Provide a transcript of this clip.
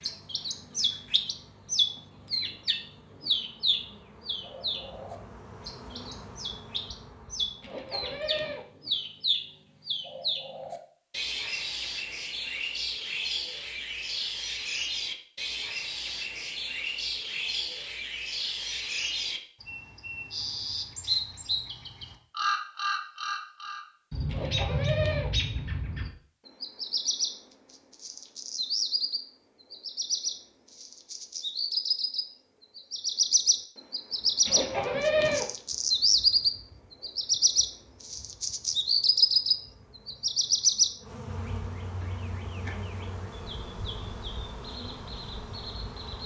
(no speech)